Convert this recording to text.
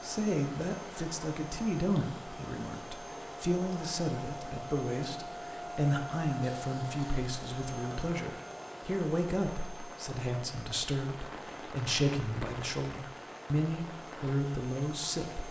"Say, that fits like a tea, don't it?" he remarked, feeling the set of it at the waist, and eyeing it for a few paces with real pleasure. "Here, wake up," said Hansen, disturbed, and shaking him by the shoulder. Minnie heard the low "sip"